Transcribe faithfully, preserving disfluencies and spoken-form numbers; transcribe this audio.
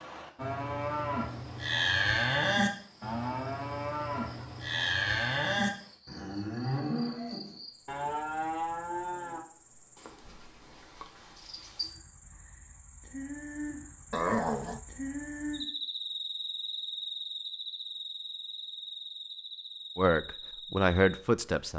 Work when I heard footsteps